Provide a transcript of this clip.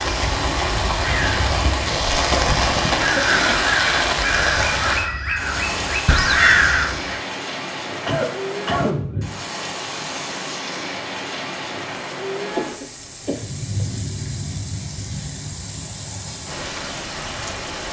(no speech)